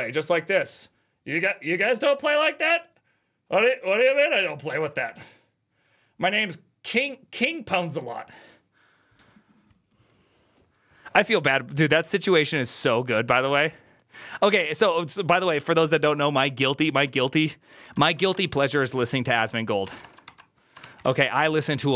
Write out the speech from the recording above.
Just like this. You guys don't play like that? What do you mean I don't play with that? My name's King Pounds-a-lot. I feel bad. Dude, that situation is so good, by the way. Okay, so by the way, for those that don't know, my guilty pleasure is listening to Asmongold. Okay, I listen to